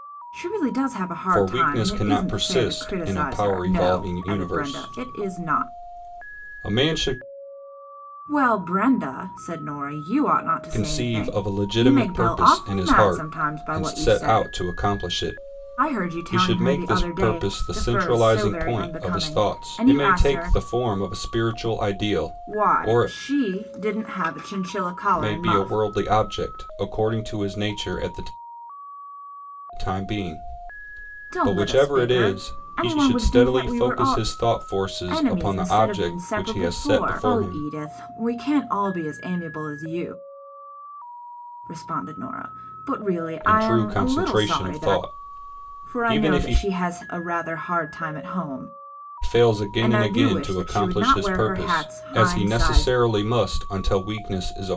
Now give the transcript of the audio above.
She really does have a hard time. For weakness cannot persist in a power-evolving universe. Brenda, it is not. A man should... Well, Brenda, said Nora, you ought not to conceive of a legitimate purpose in his heart and set out to accomplish it. I heard you telling he should make this purpose the centralizing point of his thoughts. It may take the form of a spiritual ideal, or she didn't have a chinchilla collar may be a worldly object, according to his nature at the time being. But whichever it is, he should steadily focus his thought forces upon the object which he has set before him. Edith, we can't all be as amiable as you, responded Nora. But really, I am a little sorry that, for I know that she has a rather hard time at home. Fails again and again to accomplish his purpose, as he necessarily must until weakness is